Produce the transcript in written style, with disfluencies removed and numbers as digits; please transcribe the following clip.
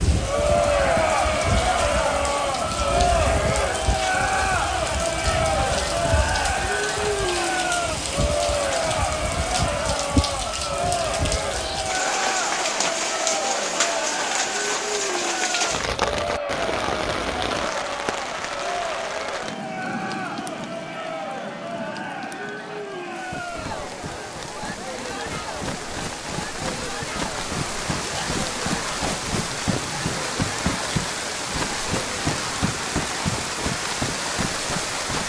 (no speech)